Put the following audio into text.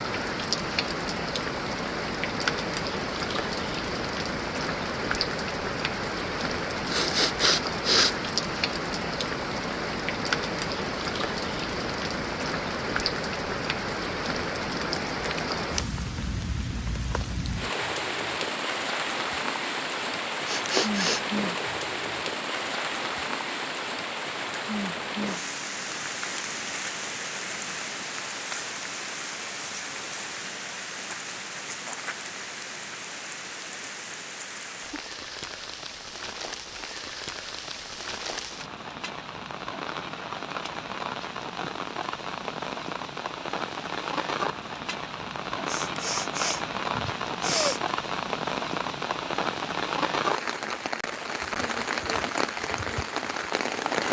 (no speech)